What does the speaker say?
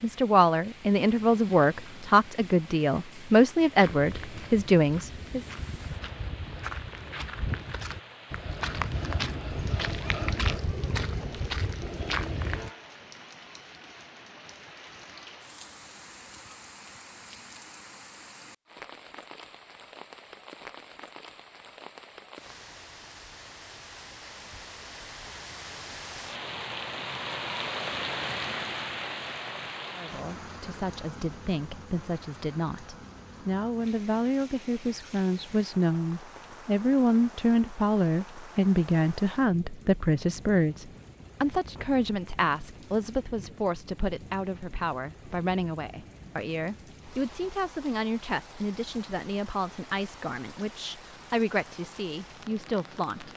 Mr. Waller, in the intervals of work, talked a good deal, mostly of Edward, his doings, to such as did think than such as did not. Now when the value of the Hooper's crowns was known, every one turned Fowler and began to hunt the precious birds. On such encouragement to ask, Elizabeth was forced to put it out of her power by running away. Our ear, you would seem to have something on your chest in addition to that Neapolitan ice garment which, I regret to see, you still flaunt.